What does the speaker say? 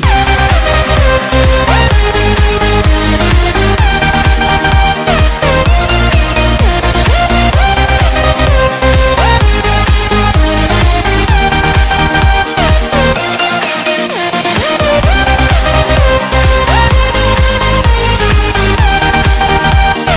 (no speech)